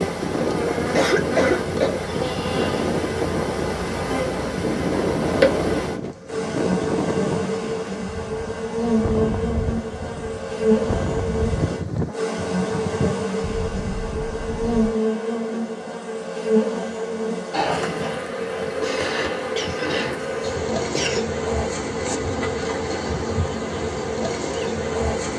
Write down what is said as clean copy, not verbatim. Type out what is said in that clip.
(no speech)